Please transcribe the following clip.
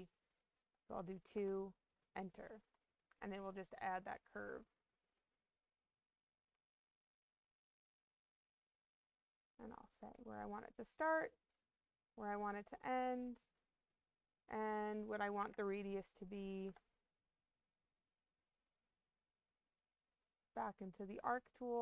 So I'll do 2, enter, and then we'll just add that curve. And I'll say where I want it to start, where I want it to end, and what I want the radius to be. Back into the arc tool.